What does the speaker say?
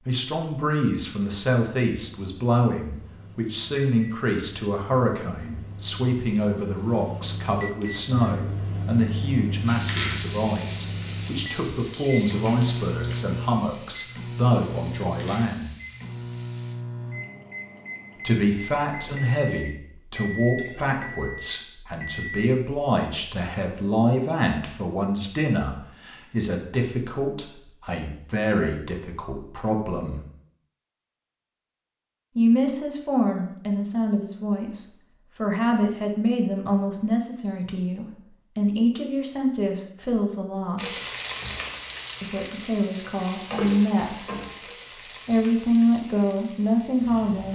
A strong breeze from the south-east was blowing, which soon increased to a hurricane, sweeping over the rocks covered with snow and the huge masses of ice, which took the forms of icebergs and hummocks, though on dry land. To be fat and heavy, to walk backwards, and to be obliged to have live ant for one's dinner is a very difficult problem. You miss his form and the sound of his voice, for habit had made them almost necessary to you, and each of your senses feels the loss of what the sailors call the mess. Everything let go, nothing hauled in,